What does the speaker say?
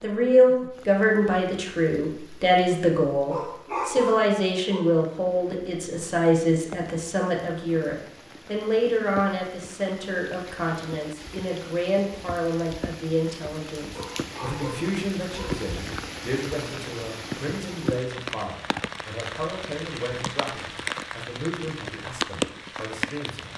The real, governed by the true, that is the goal. Civilization will hold its assizes at the summit of Europe, and later on at the center of continents in a grand parliament of the intelligence. The confusion that exists gives them to a crimson blaze of fire, and a color-faded wave of rapid, and the movement of the aspen by the streams.